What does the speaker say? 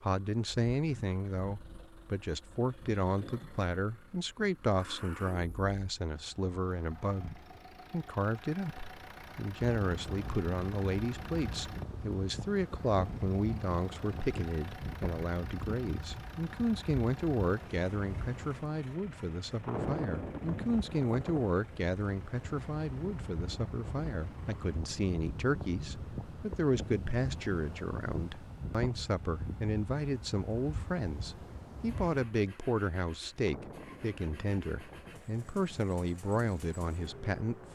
Pod didn't say anything, though, but just forked it onto the platter and scraped off some dry grass and a sliver and a bug, and carved it up, and generously put it on the ladies' plates. It was 3 o'clock when we donks were picketed and allowed to graze, and Coonskin went to work gathering petrified wood for the supper fire. I couldn't see any turkeys, but there was good pasturage around. Fine supper, and invited some old friends. He bought a big porterhouse steak, thick and tender, and personally broiled it on his patent